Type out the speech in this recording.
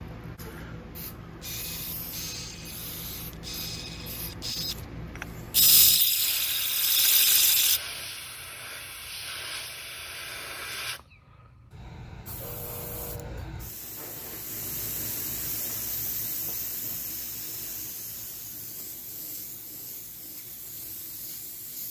(no speech)